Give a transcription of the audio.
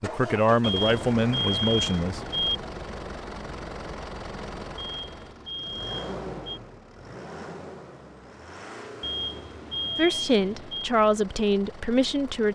The crooked arm of the rifleman was motionless. First hint, Charles obtained permission to